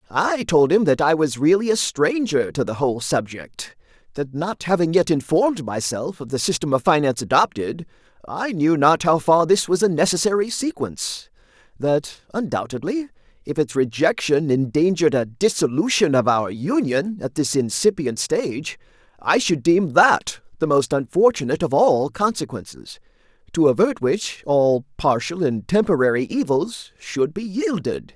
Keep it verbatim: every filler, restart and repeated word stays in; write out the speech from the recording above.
I told him that I was really a stranger to the whole subject, that not having yet informed myself of the system of finance adopted, I knew not how far this was a necessary sequence, that, undoubtedly, if its rejection endangered a dissolution of our union at this incipient stage, I should deem that the most unfortunate of all consequences, to avert which all partial and temporary evils should be yielded.